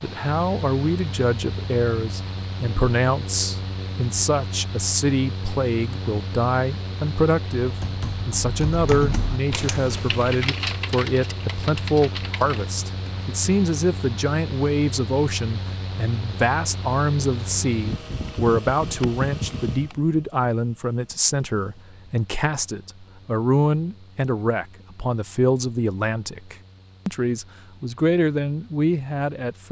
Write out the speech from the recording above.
How are we to judge of heirs, and pronounce in such a city plague will die unproductive, in such another nature has provided for it a plentiful harvest? It seems as if the giant waves of ocean and vast arms of the sea were about to wrench the deep-rooted island from its centre, and cast it, a ruin and a wreck, upon the fields of the Atlantic. Was greater than we had at